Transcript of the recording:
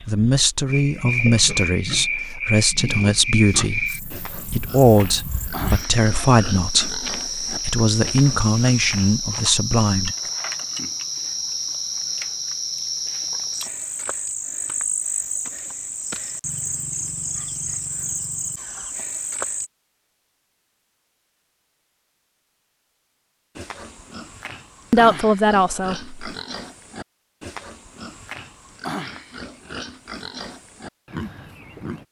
The mystery of mysteries rested on its beauty. It awed, but terrified not. It was the incarnation of the sublime. Doubtful of that also.